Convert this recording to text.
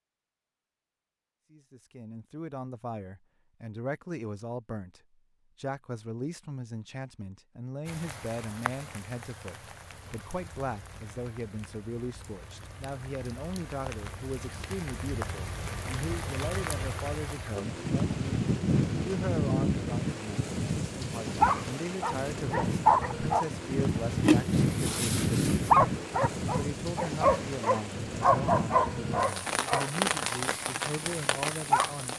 Seized the skin and threw it on the fire, and directly it was all burnt. Jack was released from his enchantment and lay in his bed a man from head to foot, but quite black as though he had been severely scorched. Now he had an only daughter who was extremely beautiful, and who, delighted at her father's return, threw her arms around his neck and kissed him heartily. When they retired to rest, the princess feared lest Jack should pursue the distance, but he told her not to be alarmed, and so on to the door. And immediately the table and all that was on it